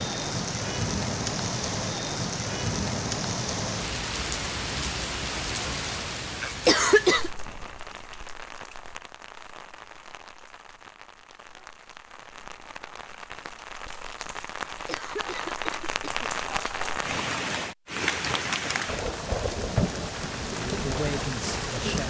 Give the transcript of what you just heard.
Awakens the shadow.